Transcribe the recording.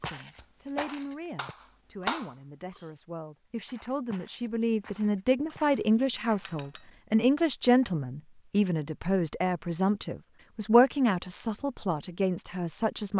to Lady Maria, to anyone in the decorous world, if she told them that she believed that in a dignified English household an English gentleman, even a deposed heir presumptive, was working out a subtle plot against her such as